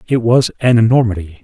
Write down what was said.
It was an enormity.